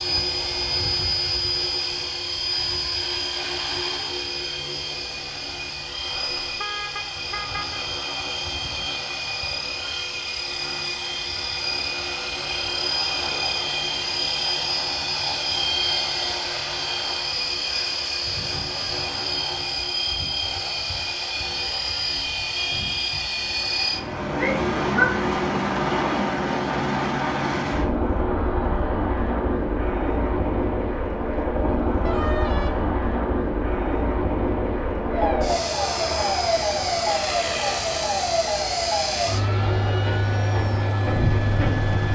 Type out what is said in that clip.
(no speech)